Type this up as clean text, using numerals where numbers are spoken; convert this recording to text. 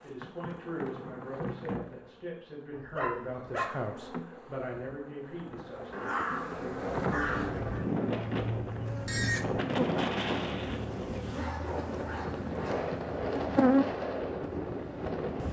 It is quite true, as my brother said, that steps had been heard about this house, but I never gave heed to such things. They always remained unknown.